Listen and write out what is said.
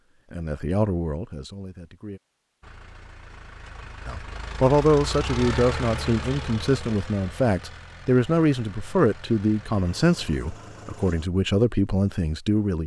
and that the outer world has only that degree. But although such a view does not seem inconsistent with known facts, there is no reason to prefer it to the common sense view, according to which other people and things do really